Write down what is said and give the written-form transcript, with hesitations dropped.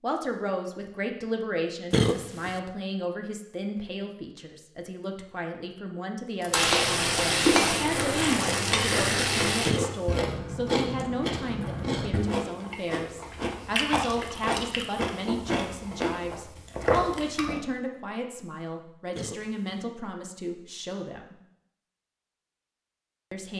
Walter rose with great deliberation, a smile playing over his thin, pale features as he looked quietly from one to the other. Kathleen wanted to go to the cleaning at the store, so that he had no time to give to his own affairs. As a result, Cat was the butt of many jokes and jibes, to all of which he returned a quiet smile, registering a mental promise to show them.